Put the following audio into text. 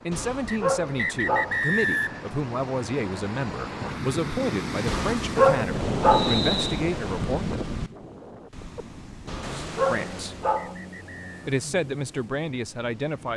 In 1772, a committee, of whom Lavoisier was a member, was appointed by the French Academy to investigate a report of France. It is said that Mr. Brandeis had identified